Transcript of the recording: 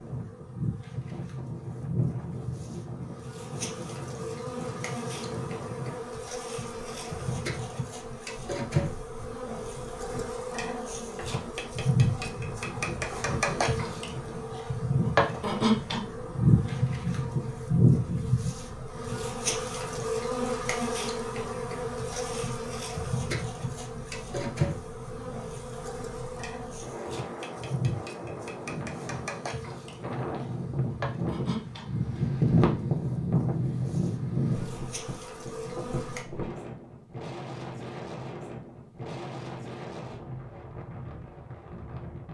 (no speech)